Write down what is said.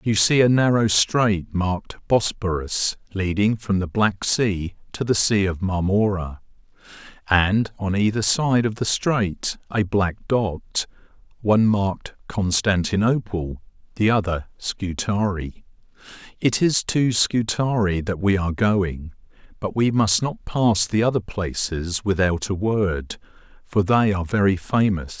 you see a narrow strait marked Bosporus leading from the Black Sea to the Sea of Marmora, and on either side of the strait a black dot, one marked Constantinople, the other Scutari. It is to Scutari that we are going, but we must not pass the other places without a word, for they are very famous.